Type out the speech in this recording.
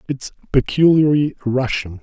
It's peculiarly Russian.